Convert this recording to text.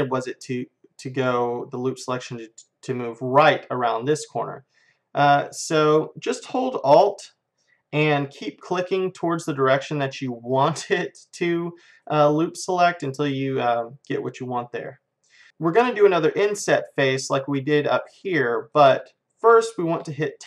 was it to go the loop selection to move right around this corner. So just hold Alt and keep clicking towards the direction that you want it to loop select until you get what you want there. We're going to do another inset face like we did up here, but first we want to hit